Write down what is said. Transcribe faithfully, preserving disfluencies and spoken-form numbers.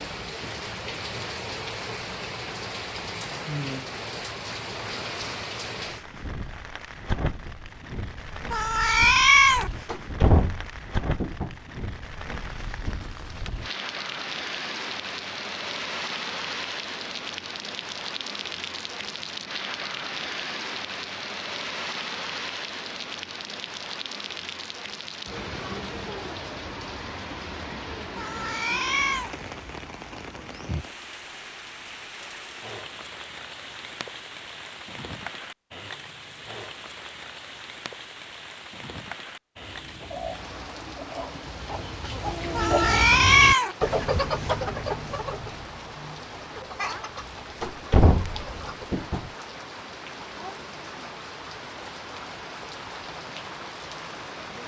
Mm.